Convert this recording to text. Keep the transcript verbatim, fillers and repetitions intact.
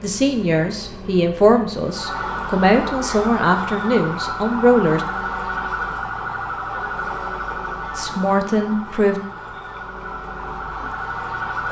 The seniors, he informs us, come out on summer afternoons on rollers. Smarten proved